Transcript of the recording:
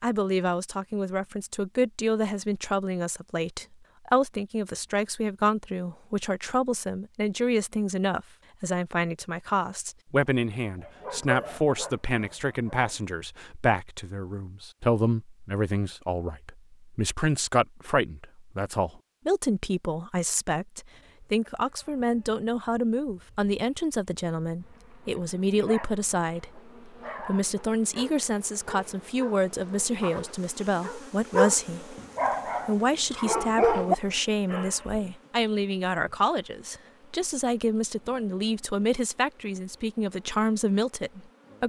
I believe I was talking with reference to a good deal that has been troubling us of late. I was thinking of the strikes we have gone through, which are troublesome and injurious things enough, as I am finding to my cost. Weapon in hand, Snap forced the panic-stricken passengers back to their rooms. Tell them everything's all right. Miss Prince got frightened, that's all. Milton people, I suspect, think Oxford men don't know how to move. On the entrance of the gentleman, it was immediately put aside. But Mr. Thornton's eager senses caught some few words of Mr. Hales to Mr. Bell. What was he? And why should he stab her with her shame in this way? I am leaving out our colleges, just as I give Mr. Thornton leave to omit his factories in speaking of the charms of Milton.